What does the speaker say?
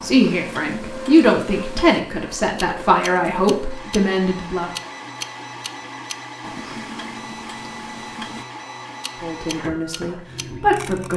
See here, Frank. You don't think Teddy could have set that fire, I hope? Demanded Bluff. Told him earnestly. But for goodness